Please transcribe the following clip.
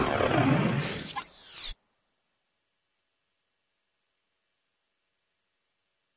(no speech)